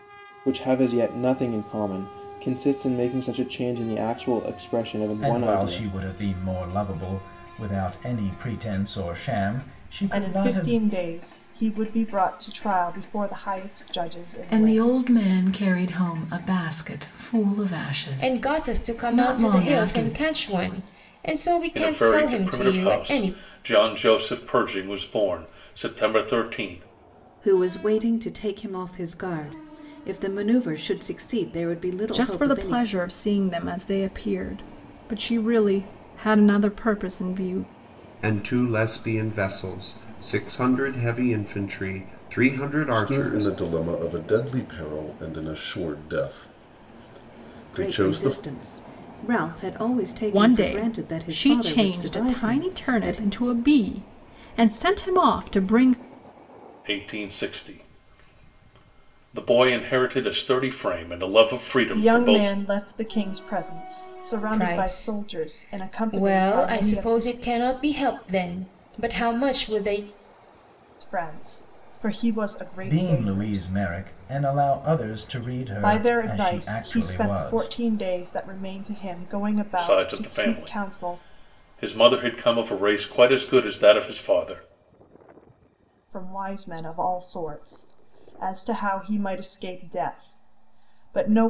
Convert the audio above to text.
which have as yet nothing in common, consists in making such a change in the actual expression of one idea. And while she would have been more lovable without any pretense or sham, she could not have... And in 15 days he would be brought to trial before the highest judges. And the old man carried home a basket full of ashes. And got us to come out to the hills and catch one. And so we can't sell him to you at any... John Joseph Pershing was born, September 13th. Who was waiting to take him off his guard. If the maneuver should succeed, there would be little hope of anything. Just for the pleasure of seeing them as they appeared. But she really had another purpose in view. And 2 Lesbian vessels, 600 heavy infantry, 300 archers... stood in the dilemma of a deadly peril and an assured death. Great resistance. Ralph had always taken for granted that his father would survive him. One day, she changed a tiny turnip into a bee, and sent him off to bring... 1860. The boy inherited a sturdy frame and a love of freedom for both... The young man left the king's presence, surrounded by soldiers and accompanied by... Well, I suppose it cannot be helped then. But how much would they... friends, for he was a great Dean Louise Merrick, and allow others to read her by their advice, he spent the 14 days that remained to him going about to seek counsel. His mother had come of a race quite as good as that of his father. From wise men of all sorts, as to how he might escape death. But no